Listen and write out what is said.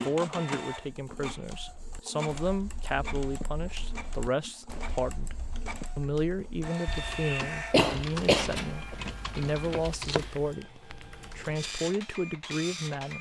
400 were taken prisoners, some of them capitally punished, the rest pardoned. Familiar even at the funeral, the meanest sentinel, he never lost his authority. Transported to a degree of madness,